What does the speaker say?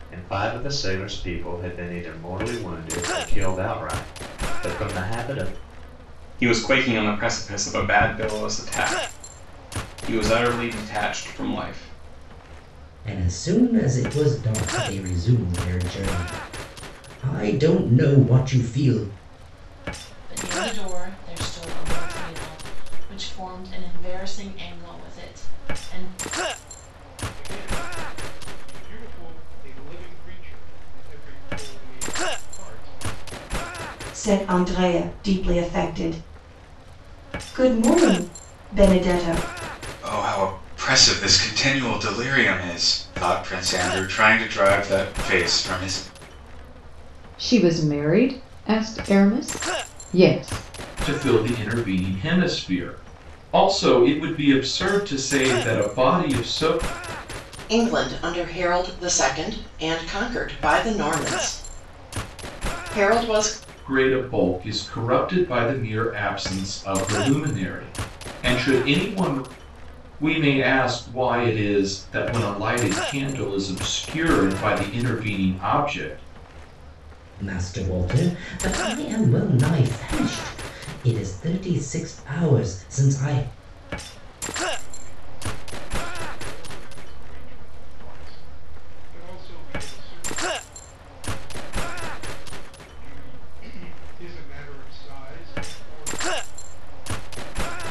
and 5 of the sailor's people had been either mortally wounded or killed outright. But from the habit of... He was quaking on the precipice of a bad billows attack. He was utterly detached from life. And as soon as it was dark, they resumed their journey. I don't know what you feel. But near the door, there stood a low table, which formed an embarrassing angle with it, and... said Andrea, deeply affected. Good morning, Benedetto. Oh, how oppressive this continual delirium is, thought Prince Andrew, trying to drive that face from his... She was married? Asked Aramis. Yes. To fill the intervening hemisphere. Also, it would be absurd to say that a body of so... England under Harold II and conquered by the Normans. Harold was... great a bulk is corrupted by the mere absence of the luminary. And should anyone... We may ask why it is that when a lighted candle is obscured by the intervening object. Master Walter, but I am well nigh famished. It is 36 hours since I...